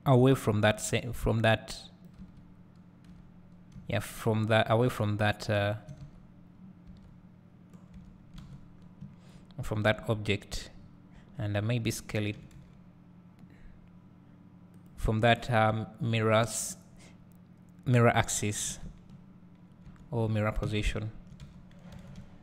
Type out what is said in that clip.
away from that object, and maybe scale it from that mirror axis or mirror position.